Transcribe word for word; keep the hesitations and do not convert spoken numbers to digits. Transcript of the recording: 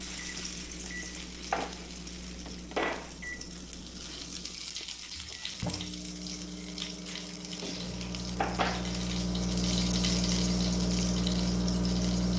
(no speech)